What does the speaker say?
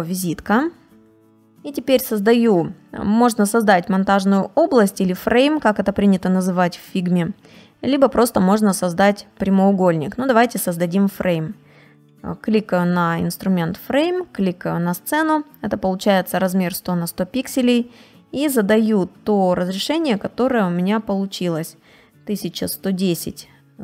Визитка. И теперь можно создать монтажную область или фрейм, как это принято называть в Figma, либо просто можно создать прямоугольник. Ну, давайте создадим фрейм. Кликаю на инструмент фрейм, кликаю на сцену, это получается размер 100 на 100 пикселей, и задаю то разрешение, которое у меня получилось. 1110